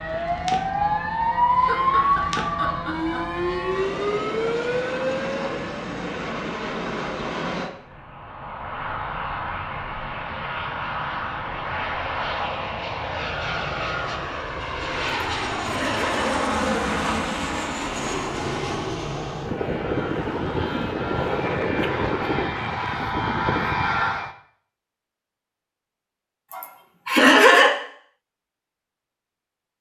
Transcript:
(no speech)